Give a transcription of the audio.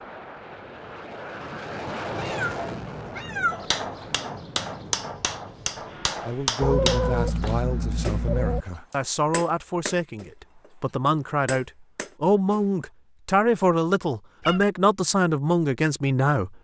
I will go to the vast wilds of South America. I sorrow at forsaking it. But the man cried out, O Mung, tarry for a little, and make not the sign of Mung against me now,